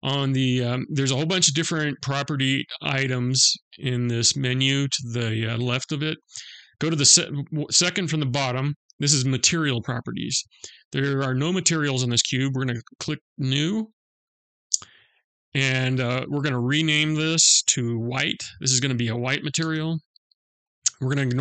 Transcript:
On the there's a whole bunch of different property items in this menu to the left of it. Go to the second from the bottom. This is material properties. There are no materials in this cube. We're going to click new. And we're going to rename this to white. This is going to be a white material. We're going to